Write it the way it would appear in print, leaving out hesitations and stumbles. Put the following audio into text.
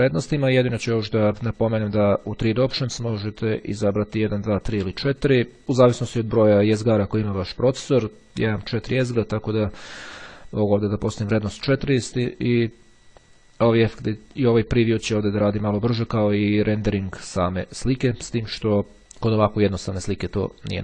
prednostima. Jedino ću još da napomenem da u 3 options možete izabrati 1, 2, 3 ili 4, u zavisnosti od broja jezgara koji ima vaš procesor. Ja imam 4 jezgra, tako da mogu ovdje da postavim vrednost 4 i ovaj preview će ovdje da radi malo brže kao i rendering same slike, s tim što kod ovako jednostavne slike to nije